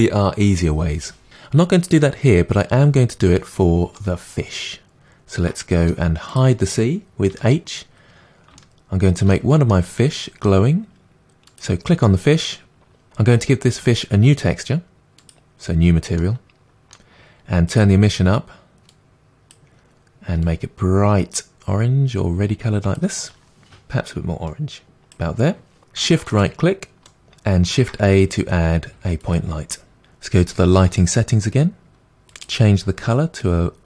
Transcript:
There are easier ways. I'm not going to do that here, but I am going to do it for the fish. So let's go and hide the sea with H. I'm going to make one of my fish glowing. So click on the fish. I'm going to give this fish a new texture, so new material, and turn the emission up and make it bright orange or ready coloured like this. Perhaps a bit more orange, about there. Shift right click and Shift A to add a point light. Let's go to the lighting settings again. Change the colour to a